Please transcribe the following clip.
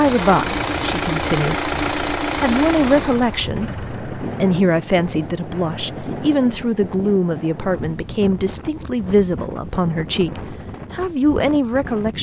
"By the by," she continued, "have you any recollection—" and here I fancied that a blush, even through the gloom of the apartment, became distinctly visible upon her cheek—"have you any recollection